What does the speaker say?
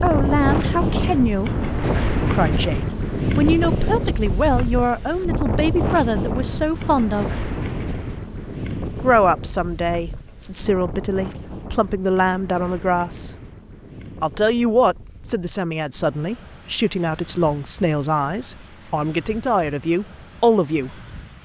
"Oh, Lamb, how can you?" cried Jane, "when you know perfectly well you're our own little baby brother that we're so fond of." "Grow up some day," said Cyril bitterly, plumping the lamb down on the grass. "I'll tell you what," said the Psammead suddenly, shooting out its long snail's eyes. "I'm getting tired of you. All of you.